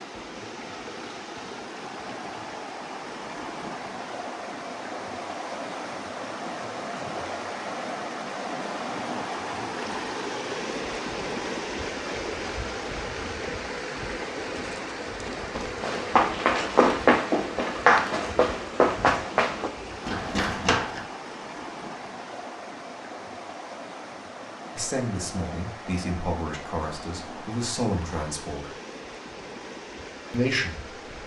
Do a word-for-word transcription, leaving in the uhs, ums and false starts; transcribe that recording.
Send this morning these impoverished choristers with a solemn transport. Nation.